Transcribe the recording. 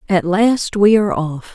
At last we are off.